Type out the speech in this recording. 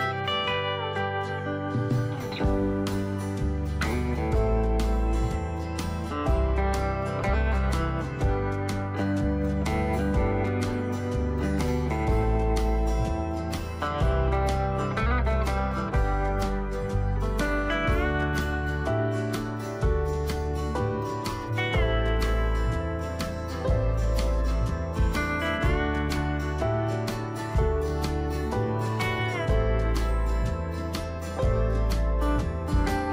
(no speech)